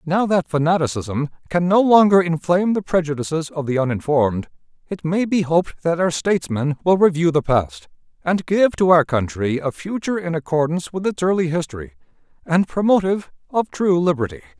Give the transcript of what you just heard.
Now that fanaticism can no longer inflame the prejudices of the uninformed, it may be hoped that our statesmen will review the past and give to our country a future in accordance with its early history and promotive of true liberty.